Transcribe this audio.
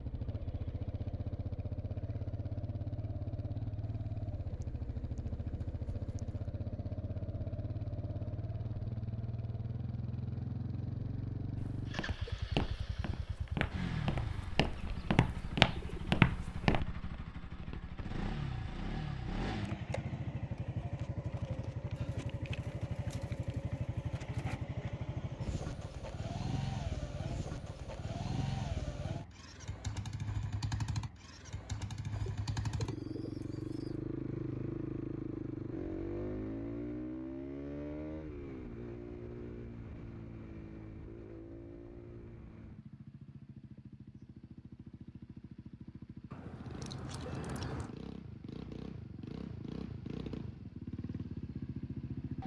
(no speech)